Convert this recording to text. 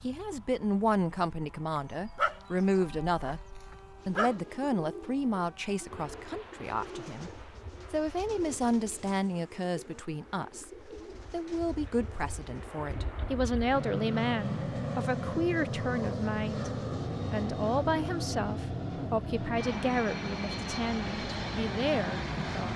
He has bitten one company commander, removed another, and led the colonel a 3-mile chase across country after him. So if any misunderstanding occurs between us, there will be good precedent for it. He was an elderly man, of a queer turn of mind, and all by himself occupied a garret room of the tenement. Be there, he thought.